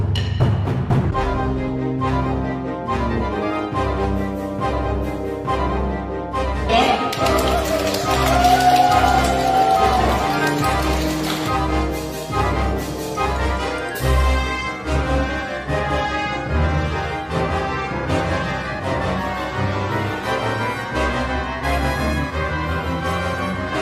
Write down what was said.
(no speech)